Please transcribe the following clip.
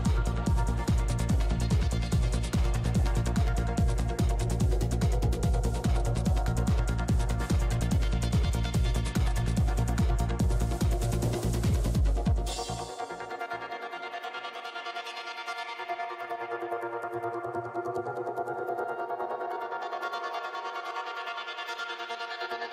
(no speech)